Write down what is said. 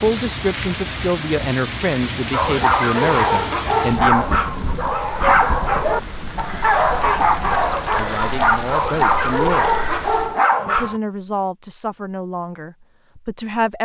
Full descriptions of Sylvia and her friends would be cabled to America, and the arriving on all boats from Europe. The prisoner resolved to suffer no longer, but to have